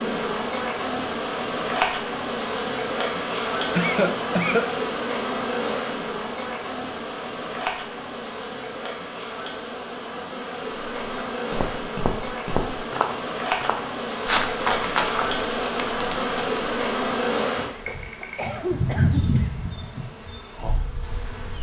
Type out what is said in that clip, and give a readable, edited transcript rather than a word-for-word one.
(no speech)